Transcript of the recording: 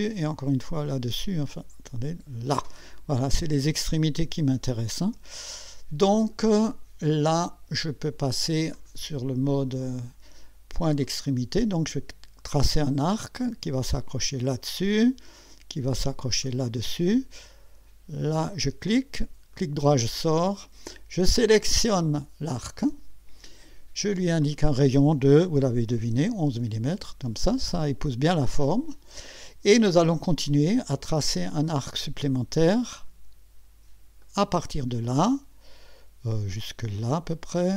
Et encore une fois là-dessus, enfin, attendez, là. Voilà, c'est les extrémités qui m'intéressent. Hein. Donc là, je peux passer sur le mode point d'extrémité. Donc je vais tracer un arc qui va s'accrocher là-dessus, qui va s'accrocher là-dessus. Là, je clique droit, je sors. Je sélectionne l'arc. Je lui indique un rayon de, vous l'avez deviné, 11 mm. Comme ça épouse bien la forme. Et nous allons continuer à tracer un arc supplémentaire à partir de là, jusque là à peu près.